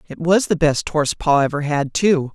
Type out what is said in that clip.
It was the best horse Pa ever had, too.